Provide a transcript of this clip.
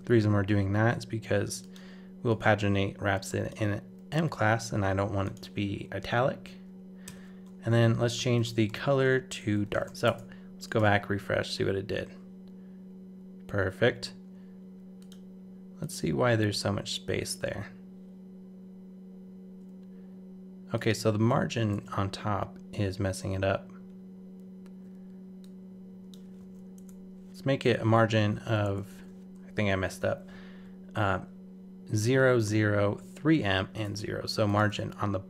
The reason we're doing that is because Wheel Paginate wraps it in an M class and I don't want it to be italic. And then let's change the color to dark. So let's go back, refresh, see what it did. Perfect. Let's see why there's so much space there. Okay, so the margin on top is messing it up. Let's make it a margin of, I think I messed up, 0, 0, 3 amp and 0. So margin on the